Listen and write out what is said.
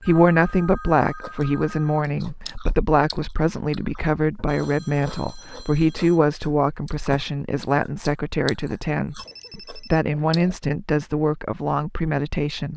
He wore nothing but black, for he was in mourning, but the black was presently to be covered by a red mantle, for he too was to walk in procession as Latin secretary to the 10. That in one instant does the work of long premeditation.